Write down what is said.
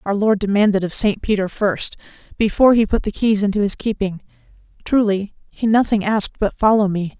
our Lord demanded of St. Peter first, before he put the keys into his keeping. Truly, he nothing asked but follow me.